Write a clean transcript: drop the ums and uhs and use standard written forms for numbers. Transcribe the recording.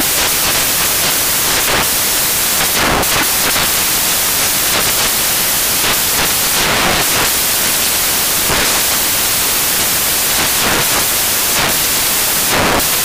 (no speech)